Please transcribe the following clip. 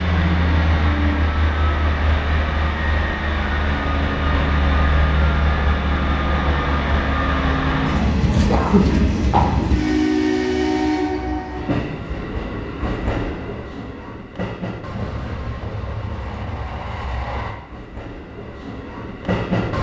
(no speech)